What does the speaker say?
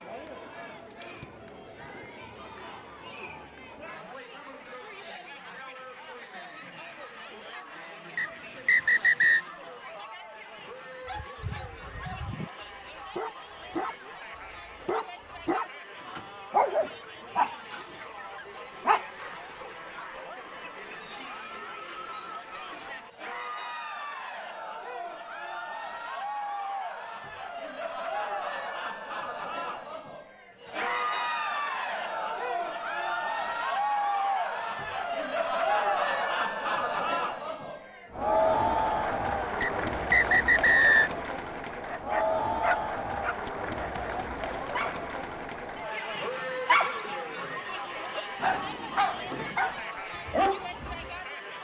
(no speech)